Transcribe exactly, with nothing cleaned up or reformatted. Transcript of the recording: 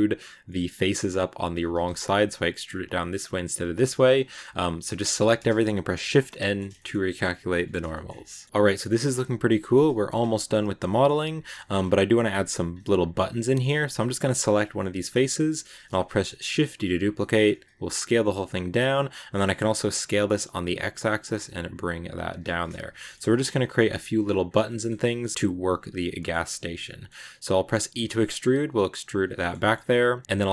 the faces up on the wrong side, so I extrude it down this way instead of this way. Um, so just select everything and press Shift N to recalculate the normals. Alright, so this is looking pretty cool. We're almost done with the modeling, um, but I do want to add some little buttons in here, so I'm just going to select one of these faces, and I'll press Shift D to duplicate. We'll scale the whole thing down, and then I can also scale this on the x-axis and bring that down there. So we're just going to create a few little buttons and things to work the gas station. So I'll press E to extrude, we'll extrude that back there, and then I'll